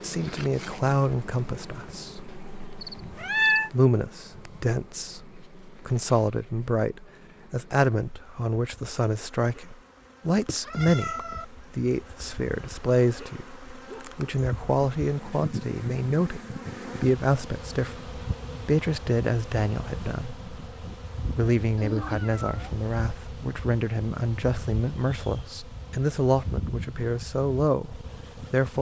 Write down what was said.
It seemed to me a cloud encompassed us, luminous, dense, consolidated and bright, as adamant on which the sun is striking. Lights many the eighth sphere displays to you, which in their quality and quantity may, noting, be of aspects different. Beatrice did as Daniel had done, relieving Nebuchadnezzar from the wrath which rendered him unjustly merciless. And this allotment which appears so low, therefore